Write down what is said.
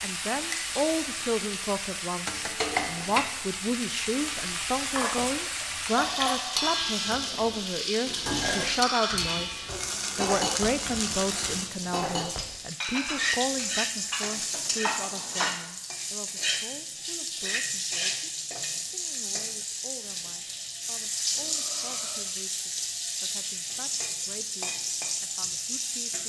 And then all the children talked at once. And what with Woody's shoes and the songs were going, Grandmother clapped her hands over her ears to shut out the noise. There were a great many boats in the canal here, and people calling back and forth to each other friendly. There was a school full of birds and turkeys, singing away with all their might, out of all the velveteen breeches that had been fed a great deal, and found a good piece to